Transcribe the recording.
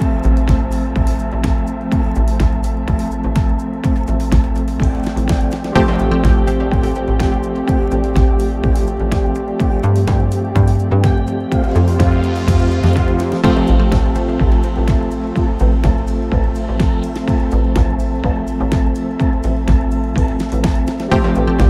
(no speech)